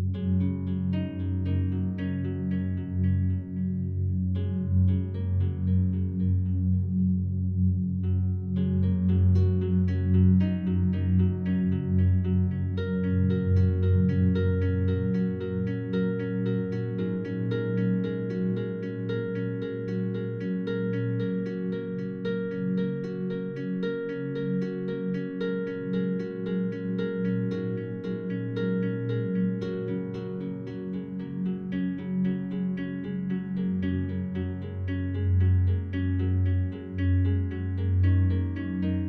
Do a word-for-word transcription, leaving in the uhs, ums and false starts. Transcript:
(no speech)